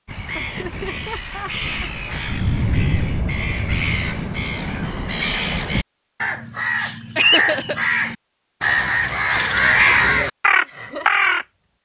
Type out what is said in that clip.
(no speech)